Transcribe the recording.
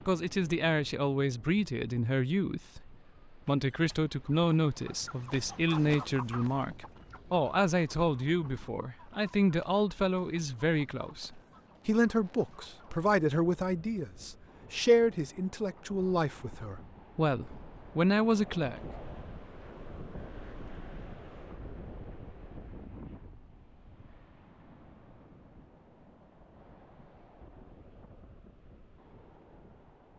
because it is the air she always breathed in her youth. Monte Cristo took no notice of this ill-natured remark. "Oh, as I told you before, I think the old fellow is very close." He lent her books, provided her with ideas, shared his intellectual life with her. "Well, when I was a clerk..."